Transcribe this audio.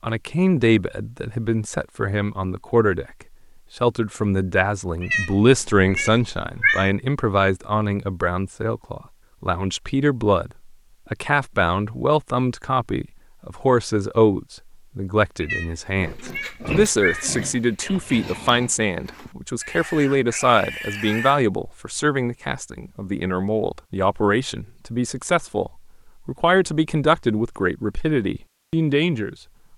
on a cane daybed that had been set for him on the quarterdeck, sheltered from the dazzling, blistering sunshine by an improvised awning of brown sailcloth, lounged Peter Blood, a calf-bound, well-thumbed copy of Horace's Odes, neglected in his hands. To this earth succeeded 2 feet of fine sand, which was carefully laid aside as being valuable for serving the casting of the inner mold. The operation, to be successful, required to be conducted with great rapidity. Dangers